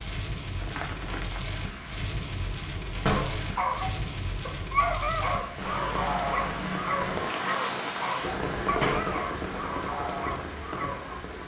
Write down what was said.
(no speech)